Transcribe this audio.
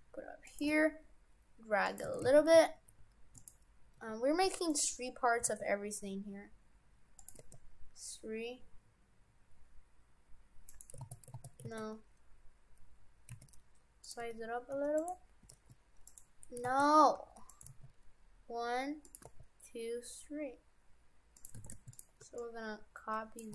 Go down here, drag a little bit. We're making 3 parts of everything here. 3. No. Size it up a little bit. No. 1, 2, 3. So we're gonna copy